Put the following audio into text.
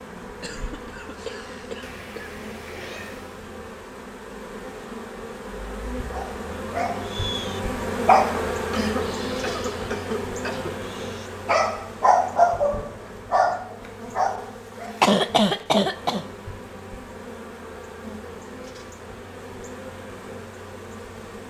(no speech)